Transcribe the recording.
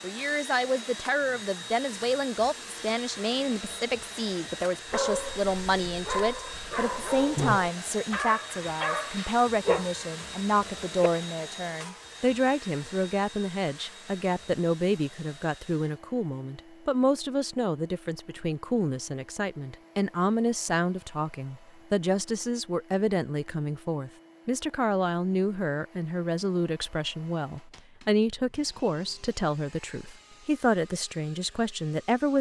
For years, I was the terror of the Venezuelan Gulf, Spanish Main, and the Pacific Seas, but there was precious little money into it. But at the same time, certain facts arise, compel recognition, and knock at the door in their turn. They dragged him through a gap in the hedge, a gap that no baby could have got through in a cool moment. But most of us know the difference between coolness and excitement. An ominous sound of talking. The justices were evidently coming forth. Mr. Carlyle knew her and her resolute expression well, and he took his course to tell her the truth. He thought it the strangest question that ever was